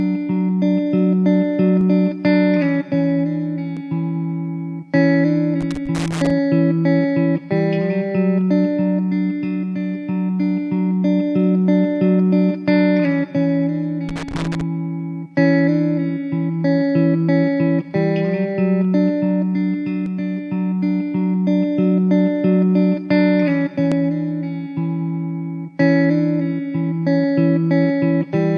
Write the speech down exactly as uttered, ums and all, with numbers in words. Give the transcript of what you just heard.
(no speech)